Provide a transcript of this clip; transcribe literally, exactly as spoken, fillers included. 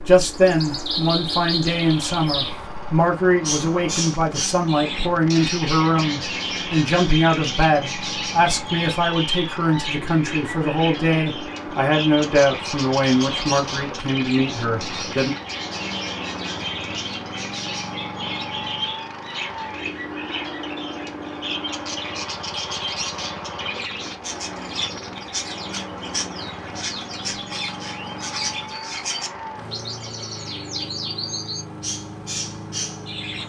Just then, one fine day in summer, Marguerite was awakened by the sunlight pouring into her room, and jumping out of bed, asked me if I would take her into the country for the whole day. I had no doubt from the way in which Marguerite came to meet her that